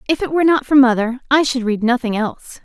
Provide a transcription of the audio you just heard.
If it were not for Mother, I should read nothing else.